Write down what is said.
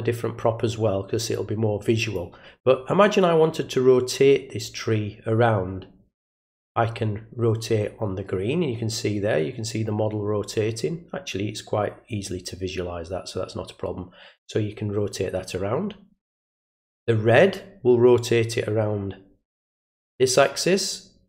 different prop as well because it'll be more visual. But imagine I wanted to rotate this tree around. I can rotate on the green, and you can see there, you can see the model rotating. Actually, it's quite easily to visualize that, so that's not a problem. So you can rotate that around. The red will rotate it around this axis,